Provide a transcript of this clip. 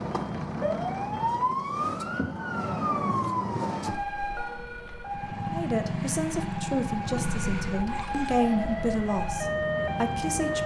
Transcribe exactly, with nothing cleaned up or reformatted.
Her sense of truth and justice intervene, gain and bitter loss. I kiss each